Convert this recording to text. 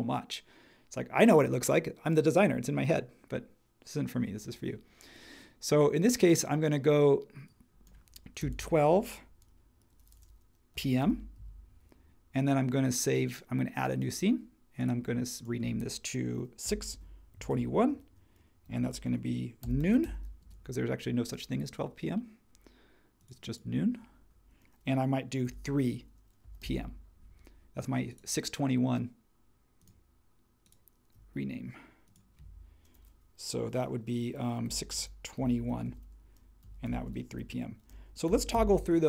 much. It's like, I know what it looks like. I'm the designer. It's in my head, but this isn't for me. This is for you. So in this case, I'm going to go to 12 p.m. And then I'm going to save, I'm going to add a new scene, and I'm going to rename this to 6:21. And that's going to be noon, because there's actually no such thing as 12 p.m. It's just noon. And I might do 3 p.m. That's my 6:21 rename. So that would be 6:21, and that would be 3 p.m. So let's toggle through